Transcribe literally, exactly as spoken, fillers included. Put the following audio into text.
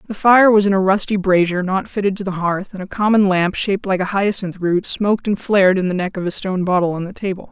The fire was in a rusty brazier not fitted to the hearth, and a common lamp shaped like a hyacinth root smoked and flared in the neck of a stone bottle on the table.